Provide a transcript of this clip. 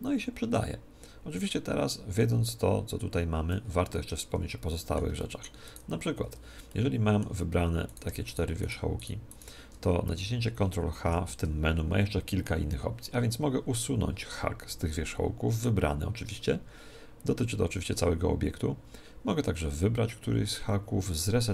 no i się przydaje. Oczywiście teraz, wiedząc to, co tutaj mamy, warto jeszcze wspomnieć o pozostałych rzeczach. Na przykład, jeżeli mam wybrane takie 4 wierzchołki, to naciśnięcie Ctrl+H w tym menu ma jeszcze kilka innych opcji, a więc mogę usunąć hak z tych wierzchołków, wybrany oczywiście. Dotyczy to oczywiście całego obiektu. Mogę także wybrać któryś z haków, zresetować